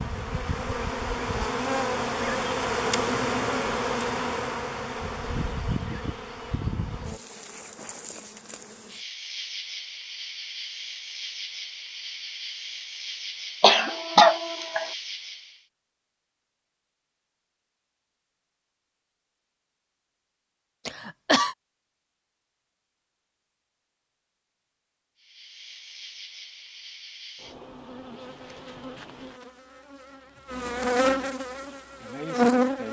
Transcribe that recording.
Amazing.